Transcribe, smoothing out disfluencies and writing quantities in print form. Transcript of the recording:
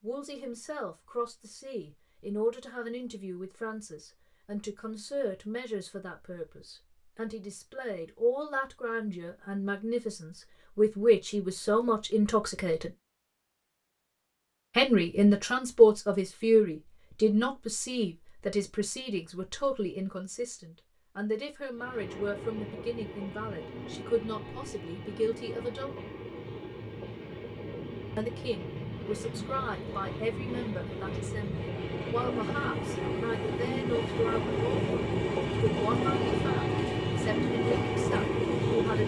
Wolsey himself crossed the sea in order to have an interview with Francis and to concert measures for that purpose, and he displayed all that grandeur and magnificence with which he was so much intoxicated. Henry, in the transports of his fury, did not perceive that his proceedings were totally inconsistent, and that if her marriage were from the beginning invalid, she could not possibly be guilty of adultery. And the king was subscribed by every member of that assembly, while perhaps neither there nor throughout the whole could one man be found, except Henry himself, who had a